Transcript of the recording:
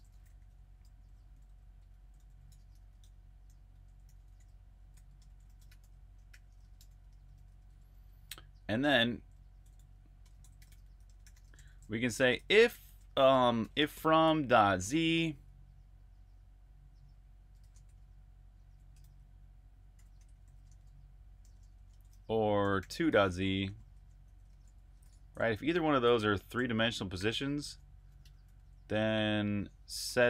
And then we can say if from.z or 2.z, right? If either one of those are three-dimensional positions, then set